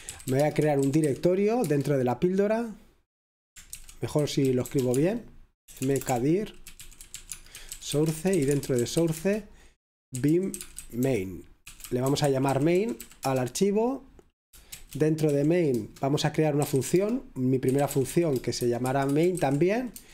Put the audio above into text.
Me voy a crear un directorio dentro de la píldora. Mejor si lo escribo bien. mkdir source y dentro de source vim main. Le vamos a llamar main al archivo. Dentro de main vamos a crear una función, mi primera función que se llamará main también.